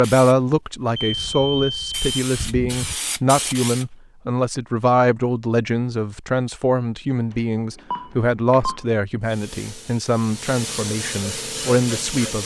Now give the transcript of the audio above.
Bella looked like a soulless, pitiless being, not human, unless it revived old legends of transformed human beings who had lost their humanity in some transformation or in the sweep of